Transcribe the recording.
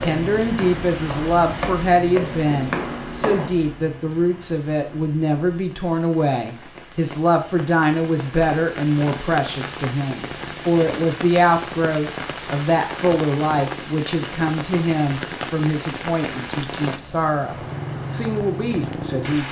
Tender and deep as his love for Hetty had been, so deep that the roots of it would never be torn away, his love for Dinah was better and more precious to him, for it was the outgrowth of that fuller life which had come to him from his acquaintance with deep sorrow. "See who will be," said he.